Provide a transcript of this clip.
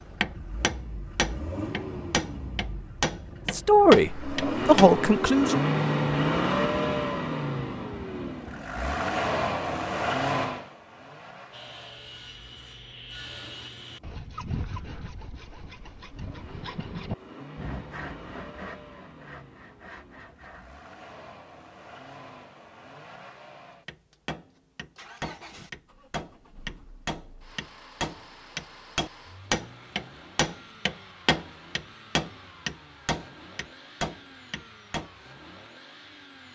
Story. The whole conclusion.